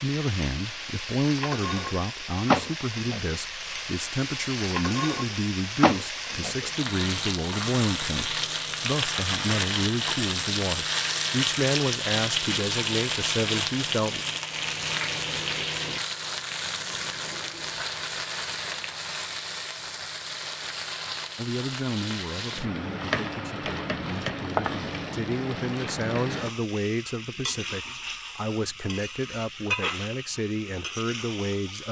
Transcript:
On the other hand, if boiling water be dropped on the superheated disc, its temperature will immediately be reduced to 6 degrees below the boiling point. Thus, the hot metal really cools the water. Each man was asked to designate the 7 he felt all the other gentlemen were of opinion that they could support an amputated hand. Sitting within the sounds of the waves of the Pacific, I was connected up with Atlantic City and heard the waves